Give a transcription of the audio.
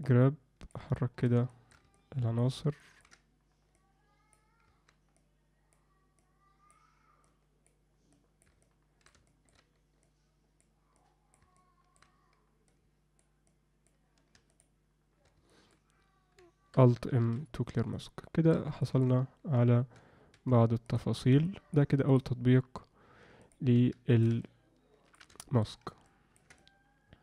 جراب، احرك كده العناصر، Alt M to clear mask. كده حصلنا على بعض التفاصيل. ده كده أول تطبيق للماسك.